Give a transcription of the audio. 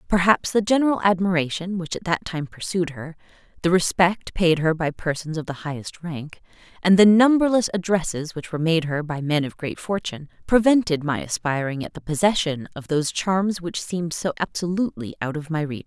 Perhaps the general admiration which at that time pursued her, the respect paid her by persons of the highest rank, and the numberless addresses which were made her by men of great fortune, prevented my aspiring at the possession of those charms which seemed so absolutely out of my reach.